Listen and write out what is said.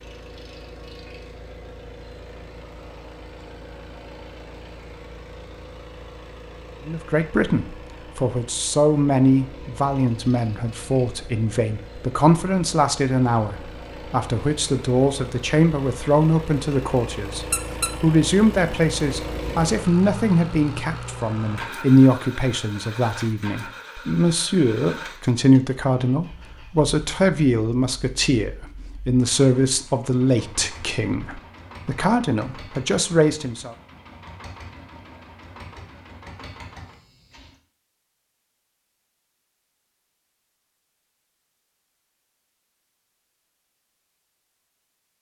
Of Great Britain, for which so many valiant men had fought in vain. The conference lasted an hour, after which the doors of the chamber were thrown open to the courtiers, who resumed their places as if nothing had been kept from them in the occupations of that evening. Monsieur, continued the cardinal, was a Treville musketeer in the service of the late king. The cardinal had just raised himself.